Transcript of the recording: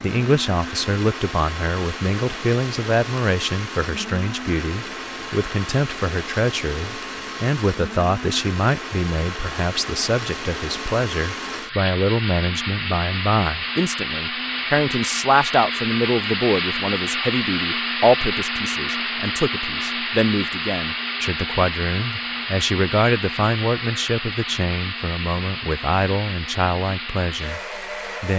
The English officer looked upon her with mingled feelings of admiration for her strange beauty, with contempt for her treachery, and with the thought that she might be made perhaps the subject of his pleasure by a little management by and by. Instantly, Harrington slashed out from the middle of the board with one of his heavy-duty, all-purpose pieces, and took a piece, then moved again, answered the quadroon, as she regarded the fine workmanship of the chain for a moment with idle and childlike pleasure. Then